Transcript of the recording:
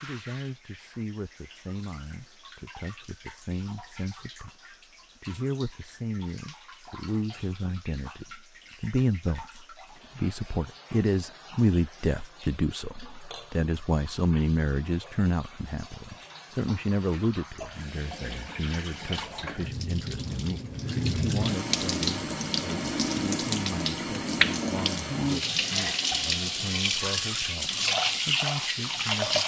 He desires to see with the same eyes, to touch with the same sense of touch, to hear with the same ears, to lose his identity, to be involved, to be supported. It is really death to do so. That is why so many marriages turn out unhappily. Certainly she never alluded to it, I dare say. She never took sufficient interest in me. She wanted to maintain my integrity as long as she could me, and return for her help. Had gone straight to Mrs.